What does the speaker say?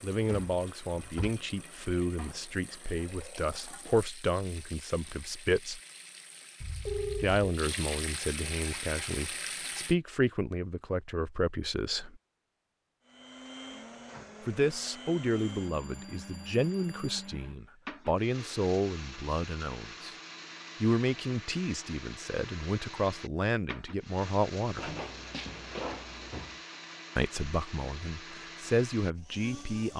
living in a bog swamp, eating cheap food, and the streets paved with dust, horse dung, and consumptive spits. The islanders, Mulligan said to Haines casually, speak frequently of the collector of prepuces. For this, O dearly beloved, is the genuine Christine, body and soul and blood and ounce. You were making tea, Stephen said, and went across the landing to get more hot water. Knight, said Buck Mulligan, says you have GPI